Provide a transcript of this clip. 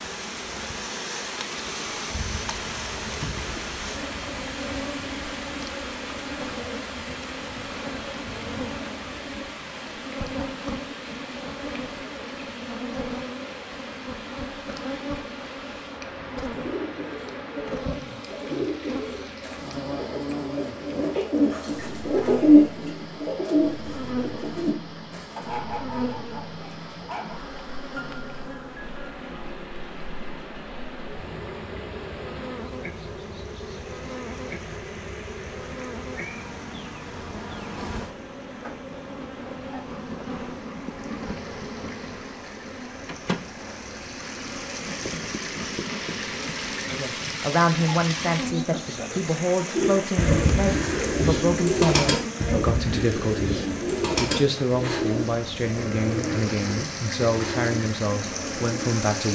Around him one fancies that he beholds floating the threads of a broken family. I've got into difficulties with just the wrong thing by straining again and again, and so tiring themselves, went from bad to